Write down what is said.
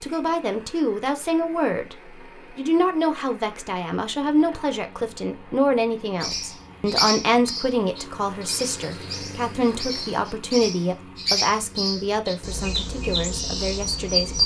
to go by them, too, without saying a word. You do not know how vexed I am. I shall have no pleasure at Clifton, nor in anything else." And on Anne's quitting it to call her sister, Catherine took the opportunity of asking the other for some particulars of their yesterday's